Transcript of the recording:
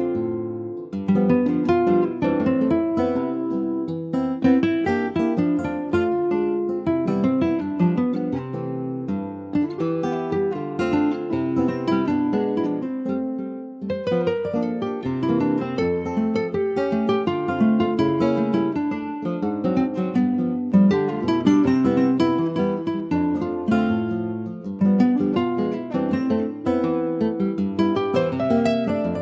(no speech)